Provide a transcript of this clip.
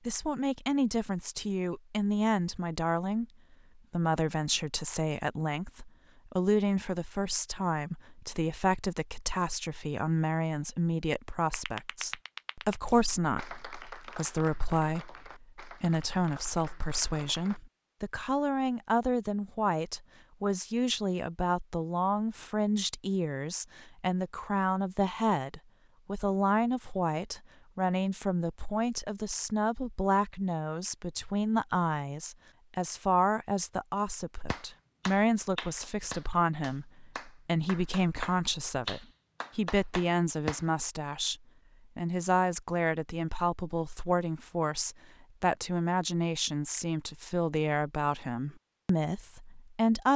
This won't make any difference to you in the end, my darling, the mother ventured to say at length, alluding for the first time to the effect of the catastrophe on Marian's immediate prospects. Of course not, was the reply, in a tone of self-persuasion. The coloring other than white was usually about the long fringed ears and the crown of the head, with a line of white running from the point of the snub black nose between the eyes as far as the occiput. Marian's look was fixed upon him, and he became conscious of it. He bit the ends of his mustache, and his eyes glared at the impalpable thwarting force that to imagination seemed to fill the air about him. Myth and